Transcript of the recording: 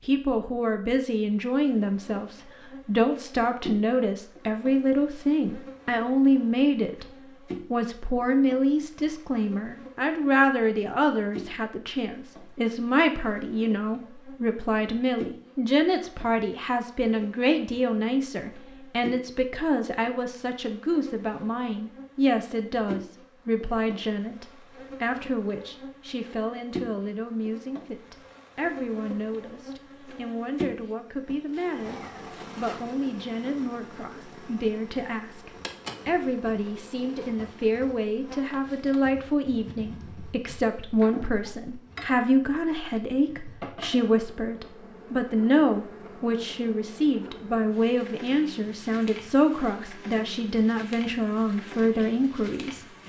People who are busy enjoying themselves don't stop to notice every little thing. I only made it," was poor Millie's disclaimer. "I'd rather the others had the chance. It's my party, you know," replied Millie. "Janet's party has been a great deal nicer, and it's because I was such a goose about mine." "Yes, it does," replied Janet, after which she fell into a little musing fit. Everyone noticed and wondered what could be the matter, but only Janet Norcross dared to ask. Everybody seemed in a fair way to have a delightful evening, except one person. "Have you got a headache?" she whispered, but the "no" which she received by way of answer sounded so cross that she did not venture on further inquiries.